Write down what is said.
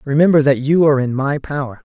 Remember that you are in my power.